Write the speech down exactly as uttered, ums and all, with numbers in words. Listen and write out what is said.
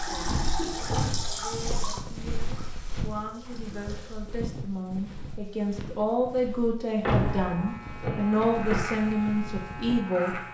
They appear one universal testimony against all the good I have done, and all the sentiments of evil